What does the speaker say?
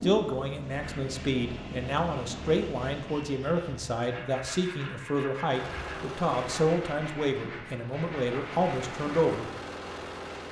Still going at maximum speed, and now on a straight line towards the American side without seeking a further height, the Taube several times wavered, and a moment later almost turned over.